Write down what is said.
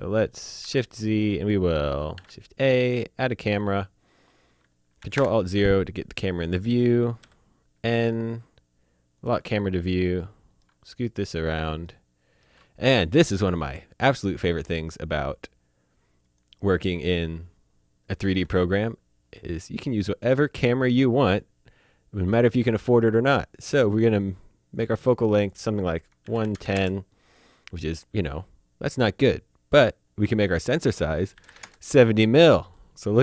So let's Shift Z, and we will Shift A, add a camera. Control Alt 0 to get the camera in the view. N, lock camera to view. Scoot this around. And this is one of my absolute favorite things about working in a 3D program, is you can use whatever camera you want, no matter if you can afford it or not. So we're going to make our focal length something like 110, which is, you know, that's not good. But we can make our sensor size 70 mil. So look